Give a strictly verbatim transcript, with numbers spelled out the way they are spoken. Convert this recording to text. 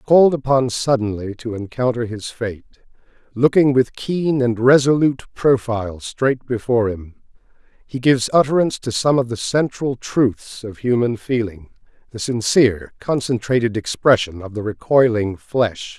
called upon suddenly to encounter his fate, looking with keen and resolute profile straight before him. He gives utterance to some of the central truths of human feeling, the sincere, concentrated expression of the recoiling flesh.